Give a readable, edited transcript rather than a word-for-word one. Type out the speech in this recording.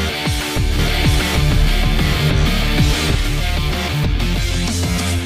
(no speech)